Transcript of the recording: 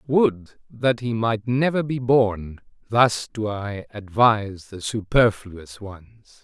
Would that he might never be born, thus do I advise the superfluous ones.